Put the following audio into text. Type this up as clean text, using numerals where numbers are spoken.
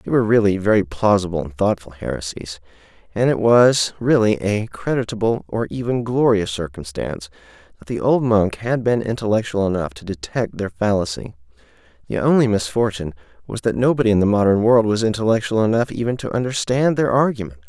They were really very plausible and thoughtful heresies, and it was really a creditable or even glorious circumstance that the old monk had been intellectual enough to detect their fallacy. The only misfortune was that nobody in the modern world was intellectual enough even to understand their argument.